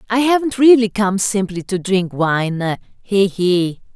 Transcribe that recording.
I haven't really come simply to drink wine,